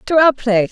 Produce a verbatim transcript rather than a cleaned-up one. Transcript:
to our place.